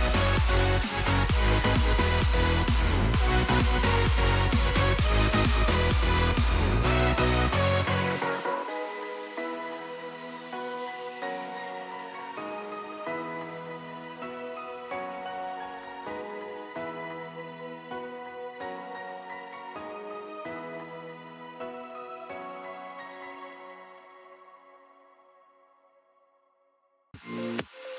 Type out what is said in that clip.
(no speech)